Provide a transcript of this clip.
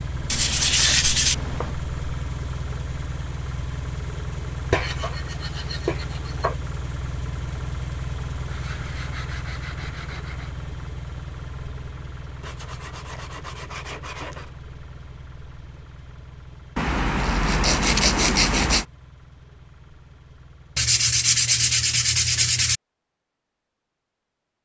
(no speech)